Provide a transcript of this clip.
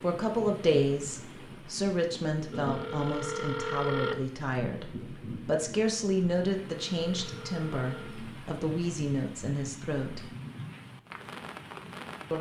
For a couple of days, Sir Richmond felt almost intolerably tired, but scarcely noted the changed timbre of the wheezy notes in his throat.